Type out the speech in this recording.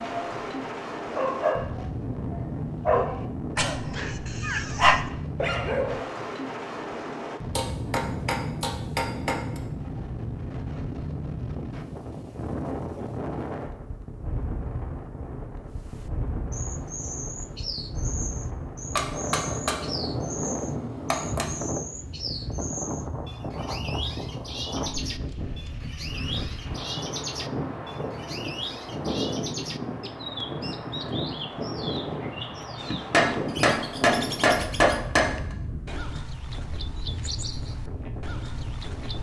(no speech)